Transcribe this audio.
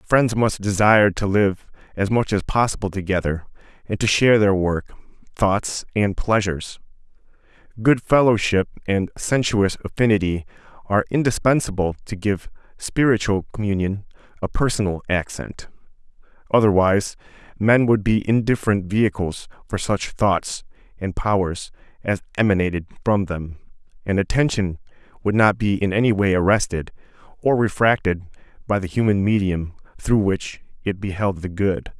Friends must desire to live as much as possible together and to share their work, thoughts, and pleasures. Good fellowship and sensuous affinity are indispensable to give spiritual communion a personal accent. Otherwise, men would be indifferent vehicles for such thoughts and powers as emanated from them, and attention would not be in any way arrested or refracted by the human medium through which it beheld the good.